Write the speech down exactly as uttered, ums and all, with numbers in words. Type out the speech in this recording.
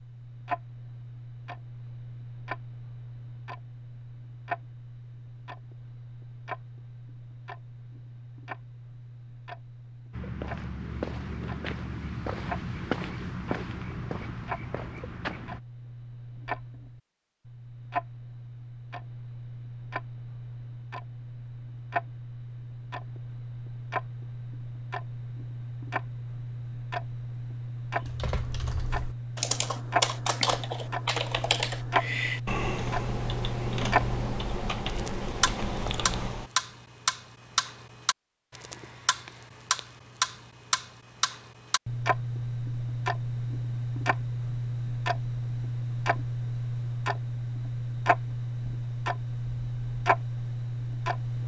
(no speech)